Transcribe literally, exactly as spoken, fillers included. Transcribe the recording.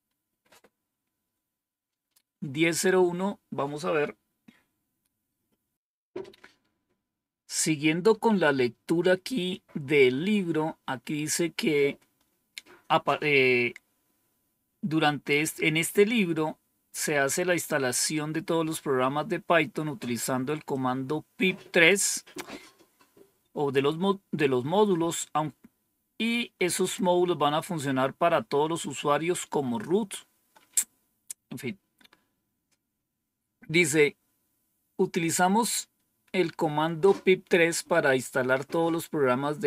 diez cero uno, vamos a ver. Siguiendo con la lectura aquí del libro, aquí dice que eh, durante este, en este libro se hace la instalación de todos los programas de Python utilizando el comando pip tres o de los, de los módulos, y esos módulos van a funcionar para todos los usuarios como root. En fin, dice, utilizamos el comando pip tres para instalar todos los programas de